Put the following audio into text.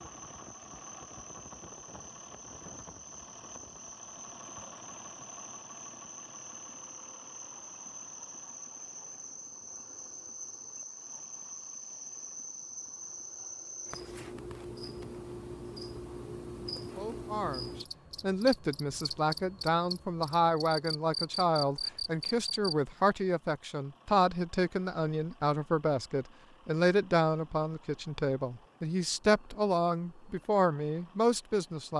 Arms, and lifted Mrs. Blackett down from the high wagon like a child, and kissed her with hearty affection. Todd had taken the onion out of her basket, and laid it down upon the kitchen table. And he stepped along before me, most businesslike.